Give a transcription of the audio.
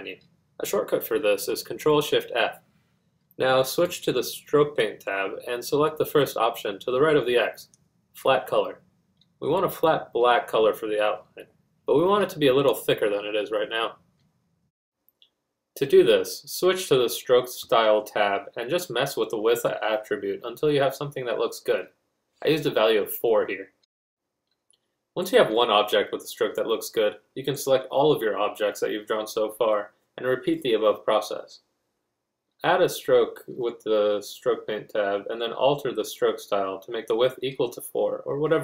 A shortcut for this is Ctrl-Shift-F. Now switch to the Stroke Paint tab and select the first option to the right of the X, Flat Color. We want a flat black color for the outline, but we want it to be a little thicker than it is right now. To do this, switch to the Stroke Style tab and just mess with the width attribute until you have something that looks good. I used a value of 4 here. Once you have one object with a stroke that looks good, you can select all of your objects that you've drawn so far and repeat the above process. Add a stroke with the Stroke Paint tab and then alter the stroke style to make the width equal to 4 or whatever